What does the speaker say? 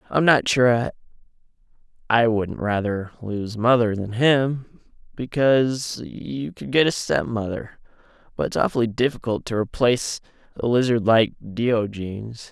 I'm not sure I wouldn't rather lose mother than him, because you could get a stepmother, but it's awfully difficult to replace the lizard-like Diogenes.